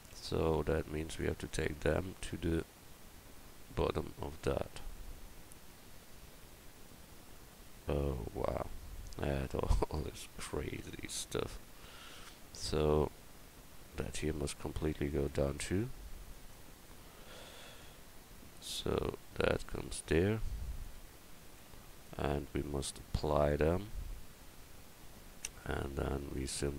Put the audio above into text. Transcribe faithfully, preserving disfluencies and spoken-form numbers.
So that means we have to take them to the bottom of that. Oh wow, that all, all this crazy stuff. So that here must completely go down too. So that comes there, and we must apply them, and then we simply